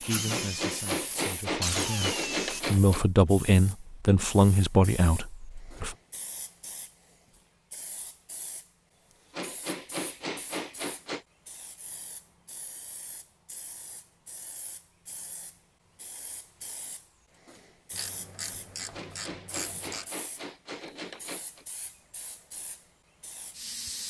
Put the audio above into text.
Even as he sat, Soldier fired again. Milford doubled in, then flung his body out.